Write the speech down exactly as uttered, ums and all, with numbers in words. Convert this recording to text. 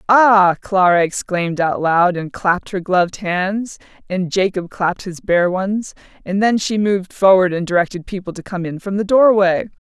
"Ah!" Clara exclaimed out loud and clapped her gloved hands, and Jacob clapped his bare ones, and then she moved forward and directed people to come in from the doorway.